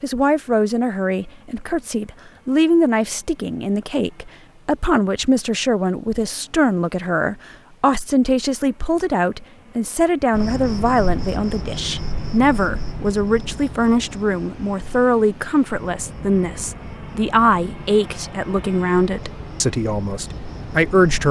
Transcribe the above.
His wife rose in a hurry and curtsied, leaving the knife sticking in the cake, upon which Mr. Sherwin, with a stern look at her, ostentatiously pulled it out and set it down rather violently on the dish. Never was a richly furnished room more thoroughly comfortless than this. The eye ached at looking round it. Almost. I urged her